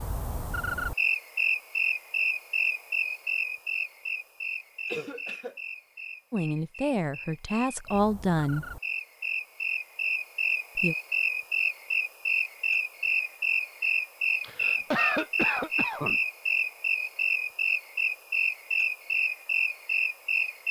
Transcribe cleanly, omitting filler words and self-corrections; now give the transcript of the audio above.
And fair, her task all done.